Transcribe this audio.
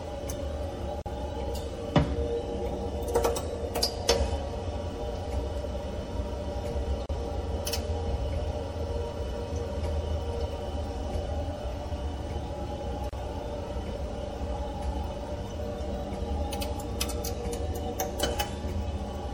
(no speech)